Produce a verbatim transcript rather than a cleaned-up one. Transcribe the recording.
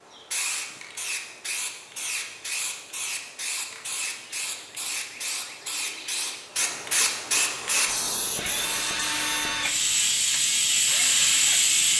(no speech)